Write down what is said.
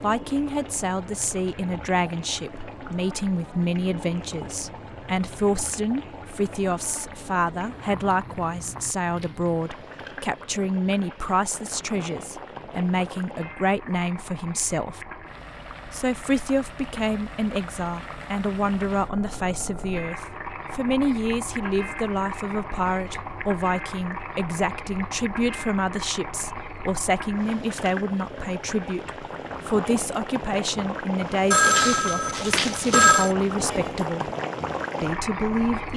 Viking had sailed the sea in a dragon ship, meeting with many adventures, and Thorsten, Frithjof's father, had likewise sailed abroad, capturing many priceless treasures and making a great name for himself. So Frithjof became an exile and a wanderer on the face of the earth. For many years he lived the life of a pirate or Viking, exacting tribute from other ships or sacking them if they would not pay tribute. For this occupation in the days of Frithjof was considered wholly respectable. They to believe